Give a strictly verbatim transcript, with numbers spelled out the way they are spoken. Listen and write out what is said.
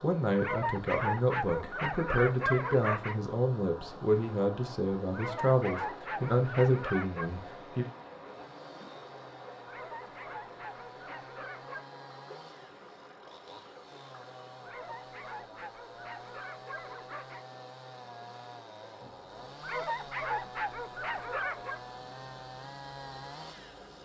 One night, I took out my notebook and prepared to take down from his own lips what he had to say about his travels, and unhesitatingly, he